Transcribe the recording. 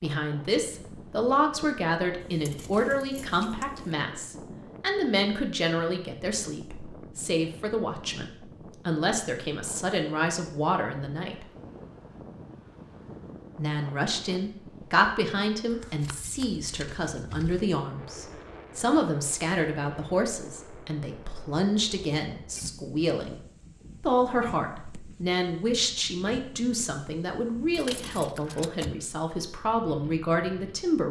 Behind this, the logs were gathered in an orderly, compact mass, and the men could generally get their sleep, save for the watchman, unless there came a sudden rise of water in the night. Nan rushed in, got behind him, and seized her cousin under the arms. Some of them scattered about the horses, and they plunged again, squealing. With all her heart, Nan wished she might do something that would really help Uncle Henry solve his problem regarding the timber